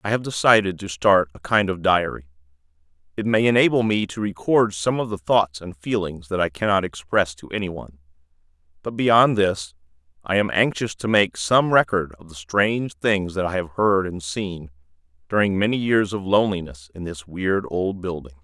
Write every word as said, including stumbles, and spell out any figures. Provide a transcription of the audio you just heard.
I have decided to start a kind of diary. It may enable me to record some of the thoughts and feelings that I cannot express to anyone. But beyond this, I am anxious to make some record of the strange things that I have heard and seen during many years of loneliness in this weird old building.